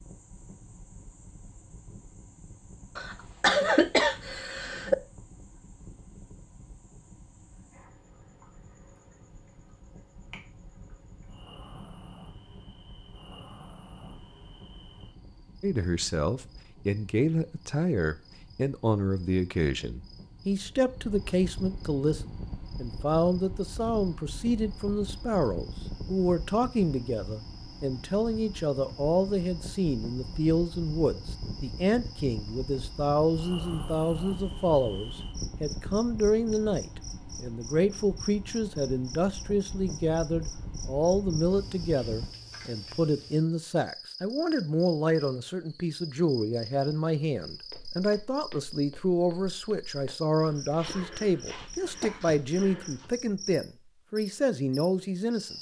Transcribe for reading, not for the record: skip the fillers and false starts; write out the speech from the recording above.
Made herself in gala attire in honor of the occasion. He stepped to the casement to listen, and found that the sound proceeded from the sparrows, who were talking together and telling each other all they had seen in the fields and woods. The Ant King, with his thousands and thousands of followers, had come during the night, and the grateful creatures had industriously gathered all the millet together and put it in the sacks. I wanted more light on a certain piece of jewelry I had in my hand, and I thoughtlessly threw over a switch I saw on Darcy's table. He'll stick by Jimmy through thick and thin, for he says he knows he's innocent.